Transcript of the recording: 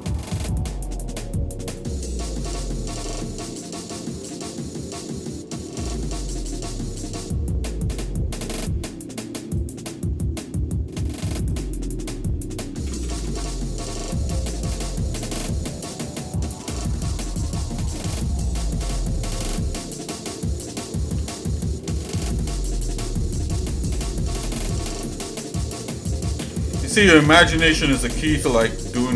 See, your imagination is the key to like doing